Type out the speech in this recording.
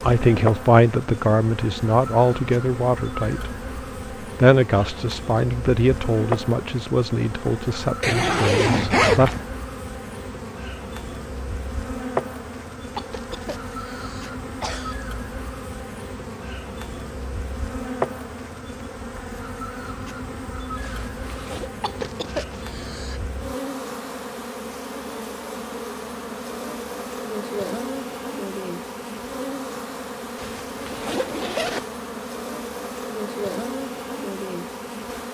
I think he'll find that the garment is not altogether watertight. Then Augustus, finding that he had told as much as was needful to Septimus Flavius, left.